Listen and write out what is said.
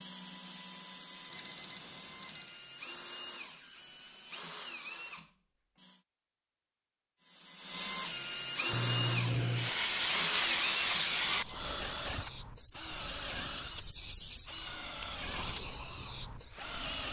(no speech)